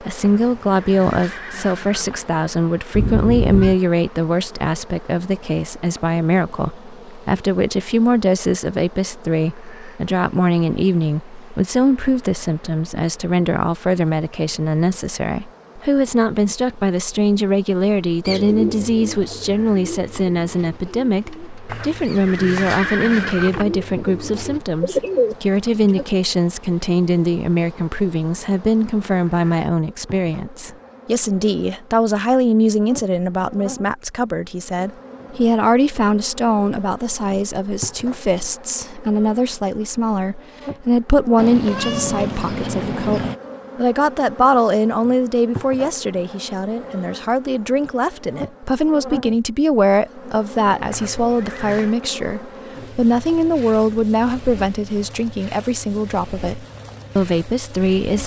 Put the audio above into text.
a single globule of sulfur-6000 would frequently ameliorate the worst aspect of the case as by a miracle, after which a few more doses of APIS-3, a drop morning and evening, would so improve the symptoms as to render all further medication unnecessary. Who has not been struck by the strange irregularity that in a disease which generally sets in as an epidemic, different remedies are often indicated by different groups of symptoms? Curative indications contained in the American Provings have been confirmed by my own experience. Yes, indeed. That was a highly amusing incident about Miss Mapp's cupboard, he said. He had already found a stone about the size of his 2 fists, and another slightly smaller, and had put one in each of the side pockets of the coat. "But I got that bottle in only the day before yesterday," he shouted, "and there's hardly a drink left in it." Puffin was beginning to be aware of that as he swallowed the fiery mixture, but nothing in the world would now have prevented his drinking every single drop of it. APIS-3 is